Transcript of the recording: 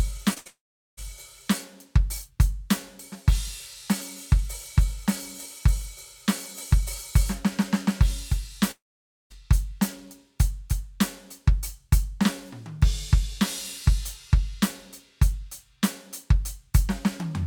(no speech)